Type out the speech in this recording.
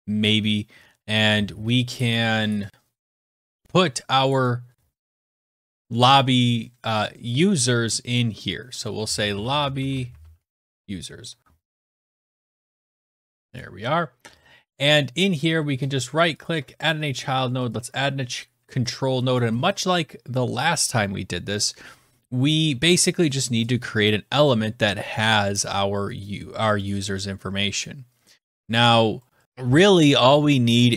maybe, and we can put our lobby users in here. So we'll say lobby users. There we are. And in here, we can just right click, add in a child node. Let's add in a control node. And much like the last time we did this, we basically just need to create an element that has our users' information. Now, really all we need